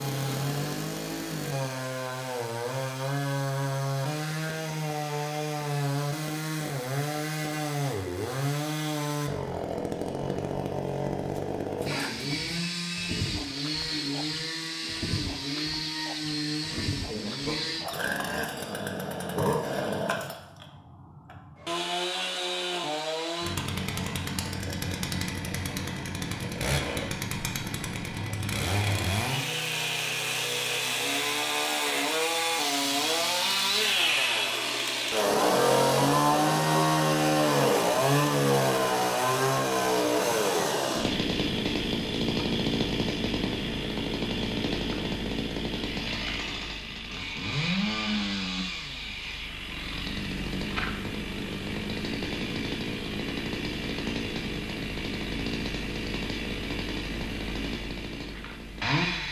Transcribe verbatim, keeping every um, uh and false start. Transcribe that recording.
(no speech)